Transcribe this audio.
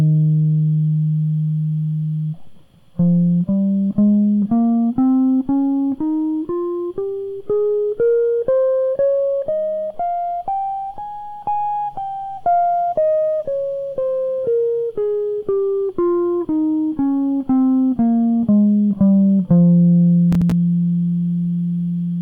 (no speech)